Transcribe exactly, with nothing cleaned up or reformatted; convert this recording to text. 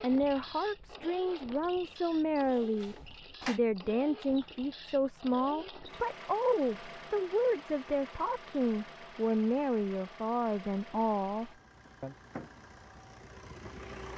and their harp-strings rung so merrily, to their dancing feet so small. But oh, the words of their talking were merrier far than all.